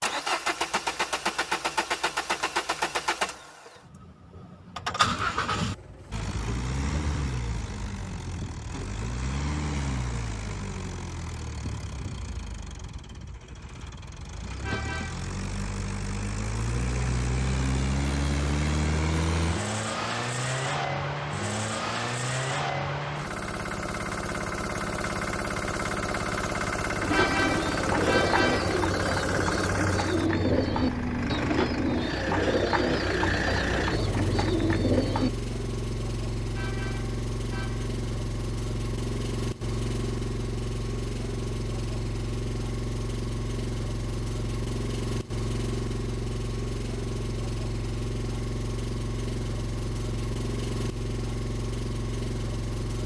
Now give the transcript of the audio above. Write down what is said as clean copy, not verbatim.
(no speech)